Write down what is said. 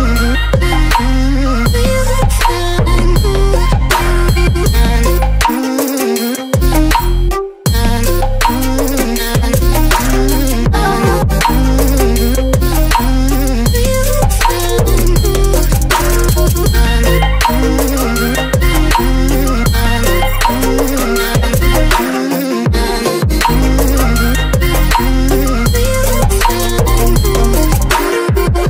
(no speech)